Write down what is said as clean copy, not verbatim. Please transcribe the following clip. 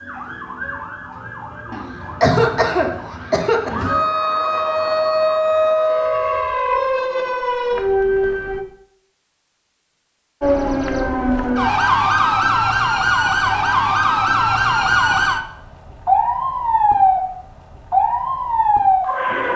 (no speech)